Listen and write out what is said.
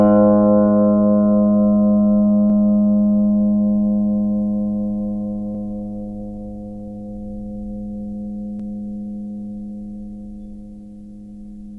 (no speech)